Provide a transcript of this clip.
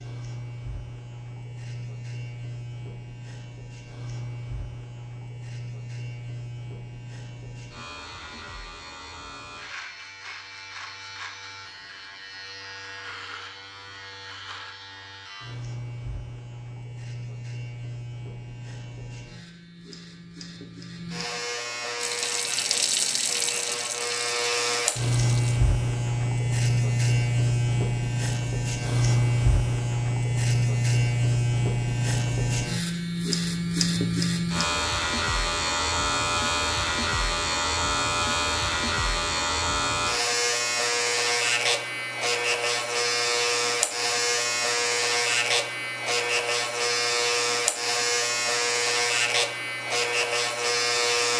(no speech)